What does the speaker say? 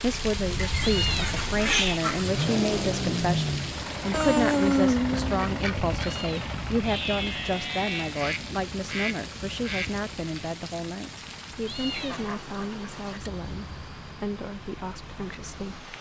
Miss Woodley was pleased at the frank manner in which he made this confession, and could not resist the strong impulse to say, "You have done just then, my lord, like Miss Milner, for she has not been in bed the whole night." The adventurers now found themselves alone, and Dorothée asked anxiously,